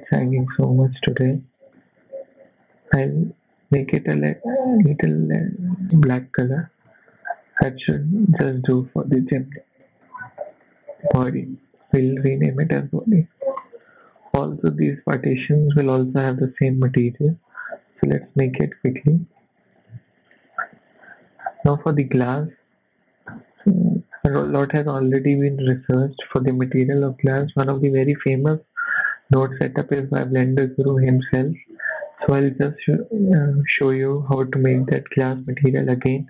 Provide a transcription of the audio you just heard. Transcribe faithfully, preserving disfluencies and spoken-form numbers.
hanging so much today. I'll make it a little black color. That should just do for the gem body. We'll rename it as body. Also, these partitions will also have the same material. So let's make it quickly. Now for the glass, a lot has already been researched for the material of glass. One of the very famous node setup is by Blender Guru himself. So I'll just show, uh, show you how to make that glass material again.